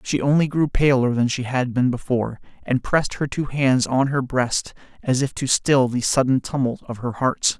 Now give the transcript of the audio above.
She only grew paler than she had been before, and pressed her 2 hands on her breast as if to still the sudden tumult of her heart.